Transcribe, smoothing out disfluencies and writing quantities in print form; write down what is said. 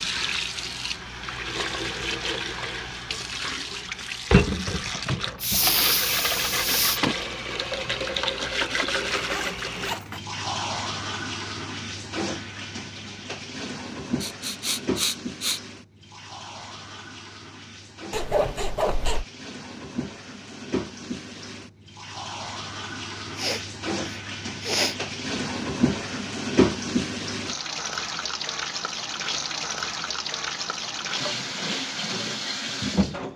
(no speech)